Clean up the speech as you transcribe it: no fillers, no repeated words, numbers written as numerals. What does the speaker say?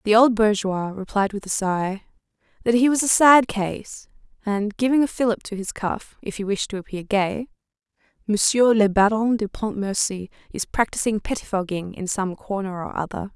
The old bourgeois replied with a sigh that he was a sad case, and giving a fillip to his cuff, if he wished to appear gay, Monsieur le Baron de Pontmercy is practising pettifogging in some corner or other.